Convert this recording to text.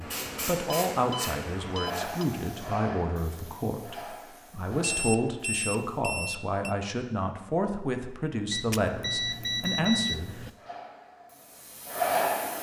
but all outsiders were excluded by order of the court. I was told to show cause why I should not forthwith produce the letters, and answered